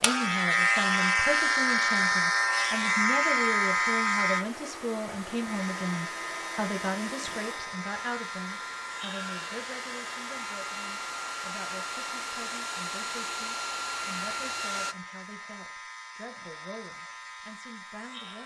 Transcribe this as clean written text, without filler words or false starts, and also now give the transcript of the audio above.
Amy, however, found them perfectly enchanting, and was never weary of hearing how they went to school and came home again, how they got into scrapes and got out of them, how they made good resolutions and broke them, about their Christmas presents and birthday treats, and what they said and how they felt, dreadful rolling, and seemed bound to